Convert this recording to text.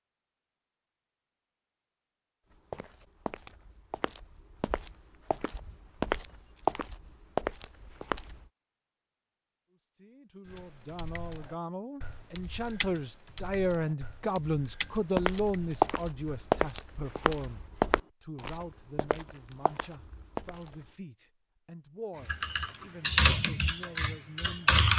To Lord Donal O'Connell, enchanters dire and goblins could alone this arduous task perform, to rout the Knight of Mancha, foul defeat, and war, even such as ne'er was known